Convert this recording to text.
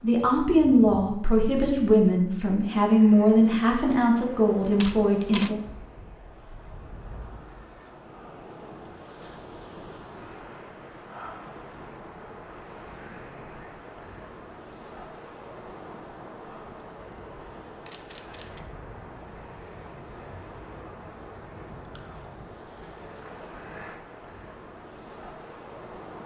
The Oppian Law prohibited women from having more than half an ounce of gold employed in the